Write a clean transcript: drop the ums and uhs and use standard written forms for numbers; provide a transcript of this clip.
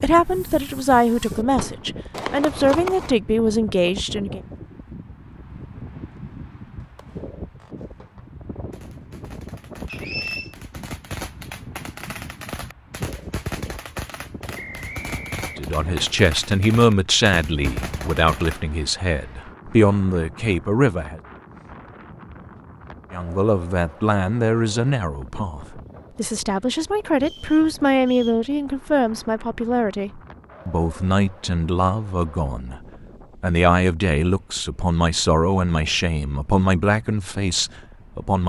It happened that it was I who took the message, and observing that Digby was engaged in a game. On his chest, and he murmured sadly, without lifting his head. Beyond the cape, a river head. Jungle of that land, there is a narrow path. This establishes my credit, proves my amiability, and confirms my popularity. Both night and love are gone, and the eye of day looks upon my sorrow and my shame, upon my blackened face, upon my